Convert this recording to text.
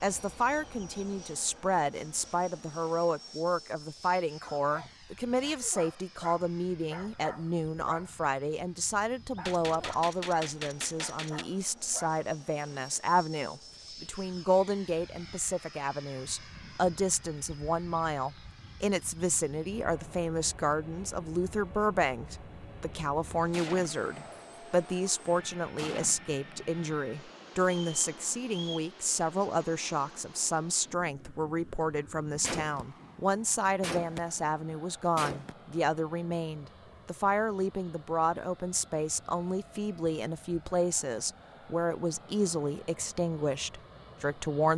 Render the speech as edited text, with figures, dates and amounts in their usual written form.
As the fire continued to spread in spite of the heroic work of the Fighting Corps, the Committee of Safety called a meeting at noon on Friday and decided to blow up all the residences on the east side of Van Ness Avenue, between Golden Gate and Pacific Avenues, a distance of 1 mile. In its vicinity are the famous gardens of Luther Burbank, the California Wizard, but these fortunately escaped injury. During the succeeding week, several other shocks of some strength were reported from this town. One side of Van Ness Avenue was gone, the other remained, the fire leaping the broad open space only feebly in a few places, where it was easily extinguished. Strict to warn